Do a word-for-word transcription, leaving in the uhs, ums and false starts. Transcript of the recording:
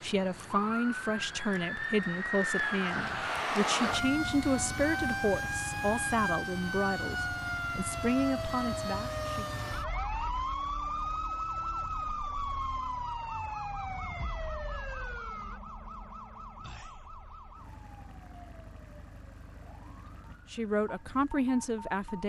She had a fine, fresh turnip hidden close at hand, which she changed into a spirited horse, all saddled and bridled, and springing upon its back, she... She wrote a comprehensive affidavit